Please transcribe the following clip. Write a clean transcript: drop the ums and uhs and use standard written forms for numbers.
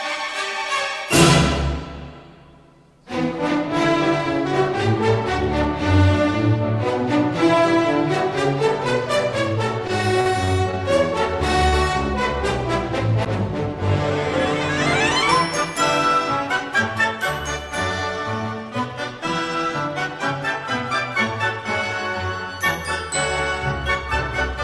(no speech)